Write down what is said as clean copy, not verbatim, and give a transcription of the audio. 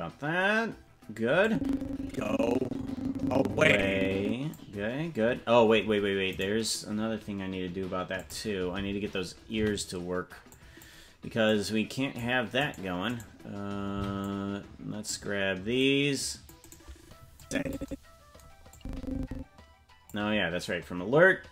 Got that. Good. Go away. Okay, good. Oh, wait. There's another thing I need to do about that, too. I need to get those ears to work. Because we can't have that going. Let's grab these. Oh, yeah, that's right. From alert,